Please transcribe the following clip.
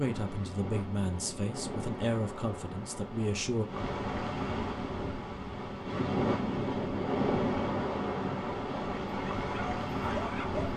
straight up into the big man's face with an air of confidence that reassured me.